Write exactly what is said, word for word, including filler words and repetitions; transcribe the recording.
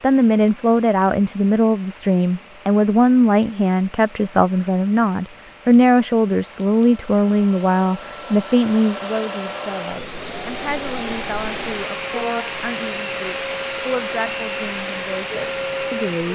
Then the midden floated out into the middle of the stream, and with one light hand kept herself in front of Nod, her narrow shoulders slowly twirling the while in the faintly rosy starlight, and presently he fell into a full, uneasy sleep, full of dreadful dreams and voices.